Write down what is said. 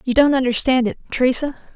You don't understand it, Teresa.